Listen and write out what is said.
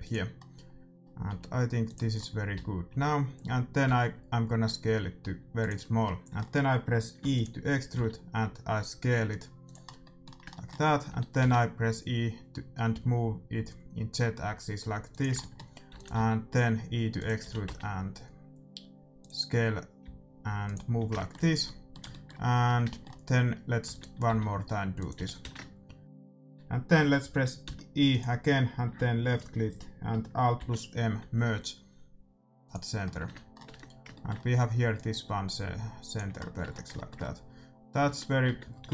here. And I think this is very good now. And then I'm gonna scale it to very small. And then I press E to extrude and I scale it like that. And then I press E and move it in Z axis like this. And then E to extrude and scale and move like this. And then let's one more time do this. And then let's press E again and then left click and Alt plus M merge at center. And we have here this one center vertex like that. That's very good.